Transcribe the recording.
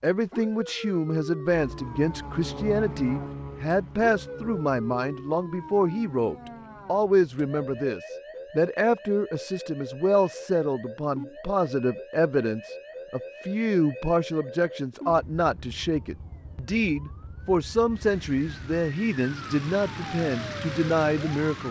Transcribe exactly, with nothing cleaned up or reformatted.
Everything which Hume has advanced against Christianity had passed through my mind long before he wrote. Always remember this, that after a system is well settled upon positive evidence, a few partial objections ought not to shake it. Indeed, for some centuries the heathens did not pretend to deny the miracle.